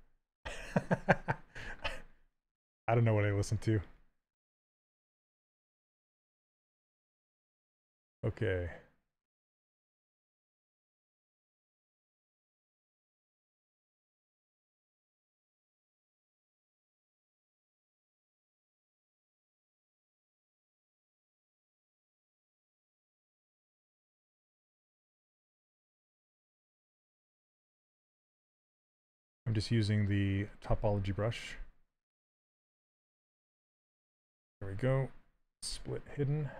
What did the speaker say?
I don't know what I listen to. Okay. I'm just using the topology brush. There we go. Split hidden.